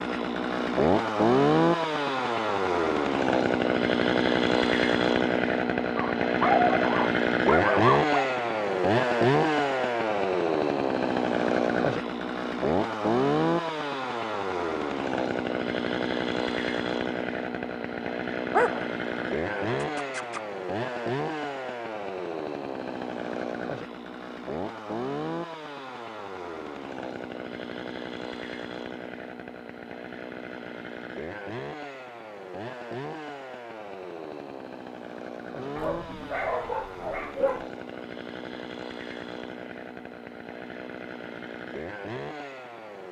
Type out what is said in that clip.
(no speech)